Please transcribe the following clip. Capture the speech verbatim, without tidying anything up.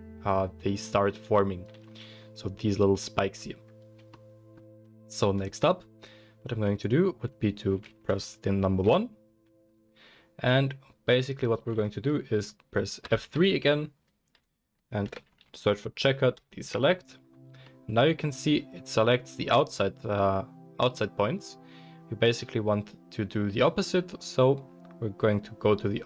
uh, they start forming. So these little spikes here. So next up, what I'm going to do would be to press the number one. And basically what we're going to do is press F three again and search for checkout, deselect. Now you can see it selects the outside uh, outside points. We basically want to do the opposite, so we're going to go to the